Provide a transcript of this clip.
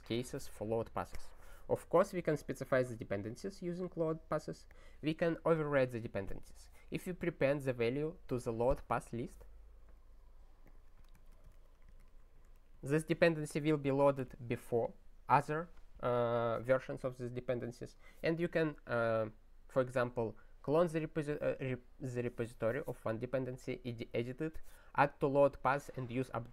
cases for load passes. Of course, we can specify the dependencies using load passes. We can override the dependencies. If we prepend the value to the load pass list, this dependency will be loaded before other versions of these dependencies, and you can, for example, clone the repository of one dependency, edit it, add to load pass, and use update